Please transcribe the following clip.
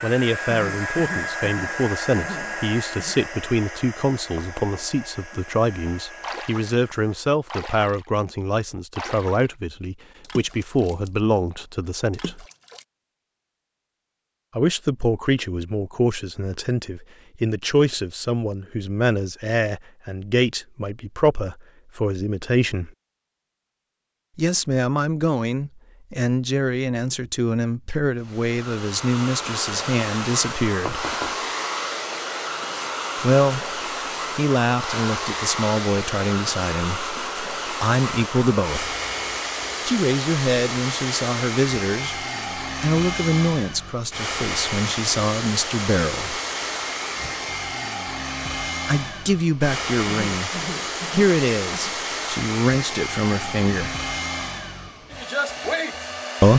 When any affair of importance came before the Senate, he used to sit between the two consuls upon the seats of the tribunes. He reserved for himself the power of granting license to travel out of Italy, which before had belonged to the Senate. I wish the poor creature was more cautious and attentive in the choice of someone whose manners, air, and gait might be proper for his imitation. "Yes, ma'am, I'm going," and Jerry, in answer to an imperative wave of his new mistress's hand, disappeared. Well, he laughed and looked at the small boy trotting beside him. "I'm equal to both." She raised her head when she saw her visitors, and a look of annoyance crossed her face when she saw Mr. Barrow. "I give you back your ring. Here it is." She wrenched it from her finger. "Just wait." "Oh?"